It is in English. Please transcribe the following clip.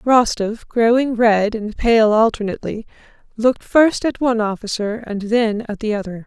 Rostov, growing red and pale alternately, looked first at one officer and then at the other.